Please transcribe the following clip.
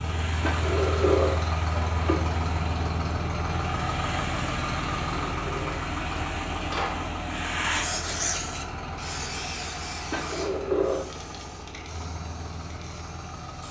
(no speech)